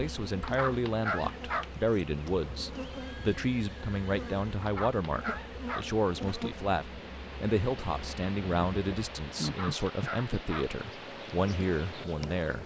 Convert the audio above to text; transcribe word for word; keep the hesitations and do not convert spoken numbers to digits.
place was entirely landlocked, buried in woods, the trees coming right down to high water mark, the shores mostly flat, and the hilltops standing round at a distance in a sort of amphitheatre, one here, one there,